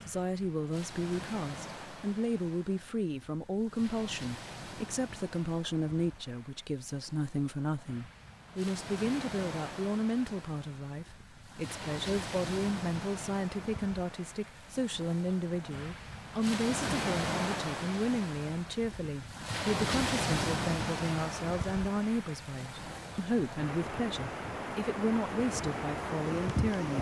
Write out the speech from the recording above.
Society will thus be recast, and labor will be free from all compulsion, except the compulsion of nature, which gives us nothing for nothing. We must begin to build up the ornamental part of life, its pleasures, bodily and mental, scientific and artistic, social and individual, on the basis of work undertaken willingly and cheerfully, with the consciousness of benefiting ourselves and our neighbours by it, hope and with pleasure, if it were not wasted by folly and tyranny.